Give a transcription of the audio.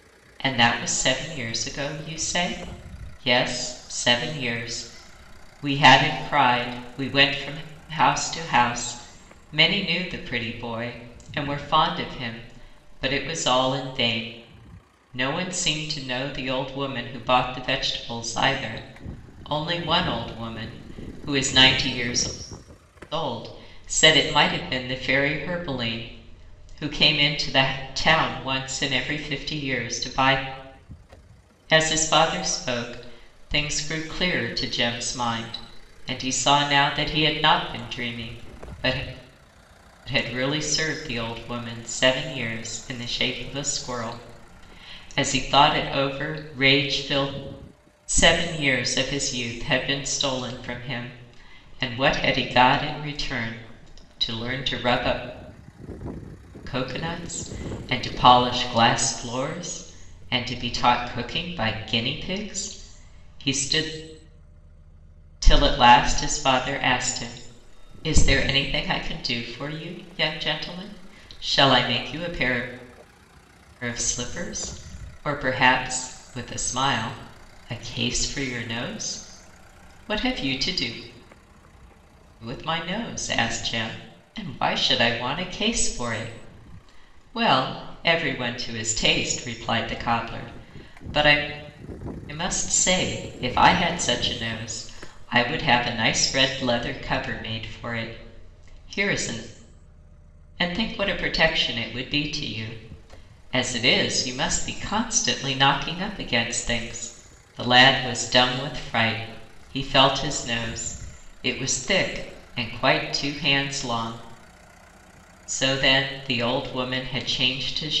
And that was 7 years ago, you say? Yes, 7 years. We had and cried. We went from house to house. Many knew the pretty boy, and were fond of him, but it was all in vain. No one seemed to know the old woman who bought the vegetables either. Only one old woman, who is 90 years old, said it might have been the fairy Herbaline, who came into the town once in every 50 years to buy. As his father spoke, things grew clearer to Jem's mind, and he saw now that he had not been dreaming, but had really served the old woman 7 years in the shape of a squirrel. As he thought it over, rage filled. 7 years of his youth had been stolen from him, and what had he got in return? To learn to rub up coconuts, and to polish glass floors, and to be taught cooking by guinea pigs? He stood till at last his father asked him, "Is there anything I can do for you, young gentleman? Shall I make you a pair of slippers? Or perhaps, with a smile, a case for your nose?" "What have you to do with my nose?" asked Jem, "and why should I want a case for it?" "Well, everyone to his taste," replied the cobbler, "but I must say, if I had such a nose, I would have a nice red leather cover made for it. Here is and think what a protection it would be to you. As it is, you must be constantly knocking up against things." The lad was dumb with fright. He felt his nose. It was thick and quite 2 hands long. So then the old woman had changed his